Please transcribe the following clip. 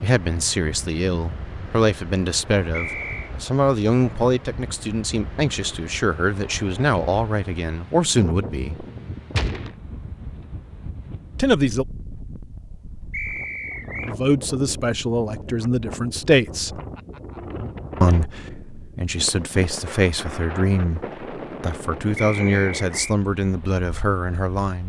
She had been seriously ill. Her life had been despaired of. Somehow the young Polytechnic student seemed anxious to assure her that she was now all right again, or soon would be. 10 of these votes of the special electors in the different states. And she stood face to face with her dream that for 2,000 years had slumbered in the blood of her and her line.